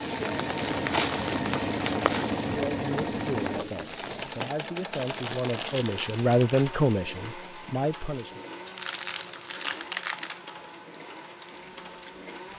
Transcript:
In this school felt that as the offense is one of omission rather than commission, my punishment